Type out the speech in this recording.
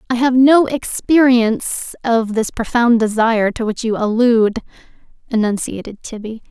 I have no experience of this profound desire to which you allude, enunciated Tibby.